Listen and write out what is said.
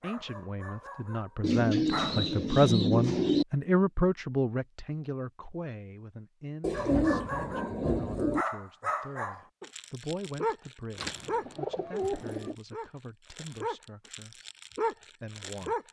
Ancient Weymouth did not present, like the present one, an irreproachable rectangular quay with an inn and a statue in honor of George III. The boy went to the bridge, which at that period was a covered timber structure, and warmed.